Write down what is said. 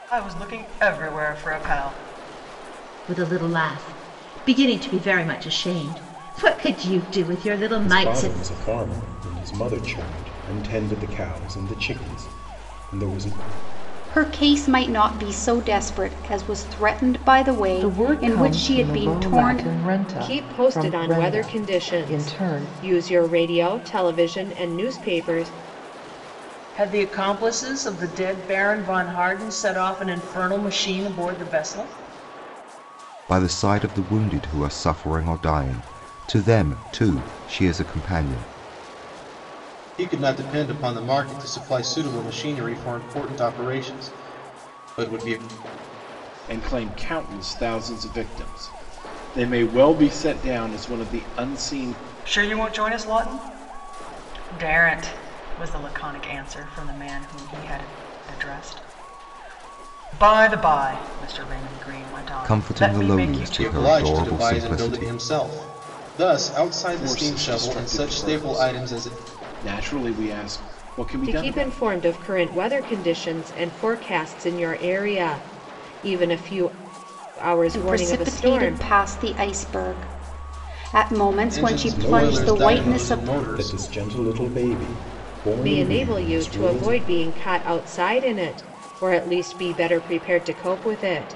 I was looking everywhere for a pal. With a little laugh, beginning to be very much ashamed. What could you do with your little mites? His father was a farmer, and his mother churned and tended the cows and the chickens, and there was Her case might not be so desperate as was threatened by the way in which she had been torn. Keep posted on weather conditions. In turn, use your radio, television, and newspapers. Had the accomplices of the dead Baron von Harden set off an infernal machine aboard the vessel? By the side of the wounded who are suffering or dying, to them, too, she is a companion. He could not depend upon the market to supply suitable machinery for important operations, but would be and claim countless thousands of victims. They may well be set down as one of the unseen. Sure you won't join us, Lawton? Daren't, was the laconic answer from the man whom he had addressed. By the by, Mr. Raymond Green went on, comforting the lowliness to her adorable simplicity. Himself. Thus, outside the steam shovel and such staple items as it... Naturally, we ask, what can be done? To keep informed of current weather conditions and forecasts in your area. Even a few hours warning of a storm. Precipitated past the iceberg. At moments when she plunged the whiteness of that this gentle little baby may enable you to avoid being caught outside in it, or at least be better prepared to cope with it.